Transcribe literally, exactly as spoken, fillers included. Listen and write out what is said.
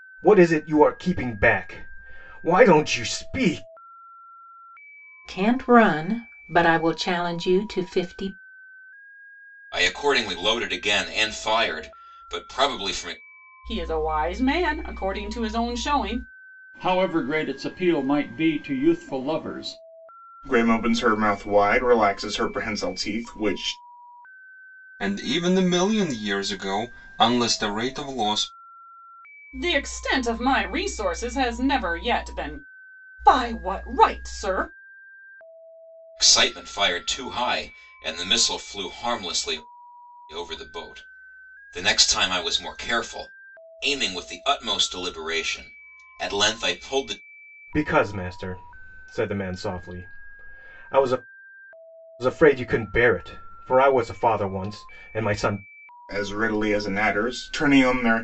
What is it you are keeping back? Why don't you speak? Can't run, but I will challenge you to fifty. I accordingly loaded again and fired, but probably from it. He is a wise man, according to his own showing. However great its appeal might be to youthful lovers. Grim opens her mouth wide, relaxes her prehensile teeth, which... And even a million years ago, unless the rate of loss... The extent of my resources has never yet been... By what right, sir? Excitement fired too high, and the missile flew harmlessly over the boat. The next time I was more careful, aiming with the utmost deliberation. At length I pulled the... Because, master, said the man softly, I was, a... was afraid you couldn't bear it, for I was a father once, and my son... As readily as an adder's, turning on their